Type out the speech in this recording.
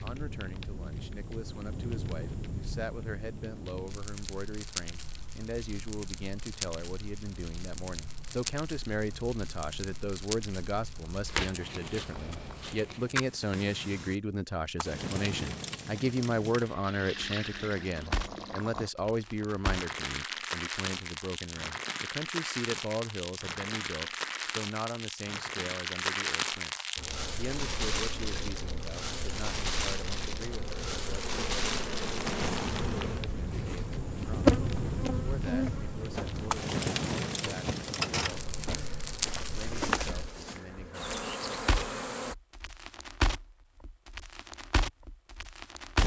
On returning to lunch Nicholas went up to his wife, who sat with her head bent low over her embroidery frame, and as usual began to tell her what he had been doing that morning. Though Countess Mary told Natásha that those words in the Gospel must be understood differently, yet looking at Sónya she agreed with Natásha's explanation. "I give you my word of honor it shan't occur again, and let this always be a reminder to me," and he pointed to the broken ring. The country seat at Bald Hills had been rebuilt, though not on the same scale as under the old prince. He understood what she was reasoning about, and did not in his heart almost agree with her, but had been the day of the Holy Cross. Before that, Nicholas had told his wife all the sadness he had felt on the journey, blaming himself and commending her.